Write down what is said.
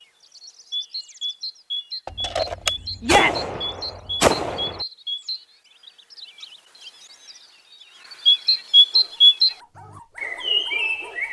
Yes!